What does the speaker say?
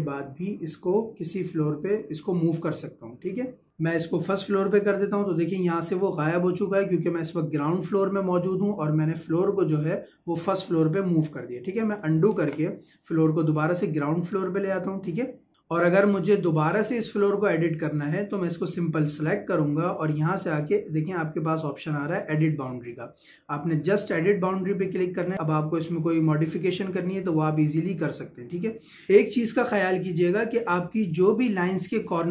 बाद भी इसको किसी फ्लोर पे इसको मूव कर सकता हूँ। ठीक है, मैं इसको फर्स्ट फ्लोर पे कर देता हूँ तो देखिए यहाँ से वो गायब हो चुका है क्योंकि मैं इस वक्त ग्राउंड फ्लोर में मौजूद हूँ और मैंने फ्लोर को जो है वो फर्स्ट फ्लोर पे मूव कर दिया। ठीक है, मैं अंडू करके फ्लोर को दोबारा से ग्राउंड फ्लोर पे ले आता हूँ। ठीक है, और अगर मुझे दोबारा से इस फ्लोर को एडिट करना है तो मैं इसको सिंपल सेलेक्ट करूंगा और यहाँ से आके देखिए आपके पास ऑप्शन आ रहा है एडिट बाउंड्री का। आपने जस्ट एडिट बाउंड्री पे क्लिक करना है। अब आपको इसमें कोई मॉडिफिकेशन करनी है तो वो आप इजीली कर सकते हैं। ठीक है, एक चीज़ का ख्याल कीजिएगा कि आपकी जो भी लाइंस के कॉर्नर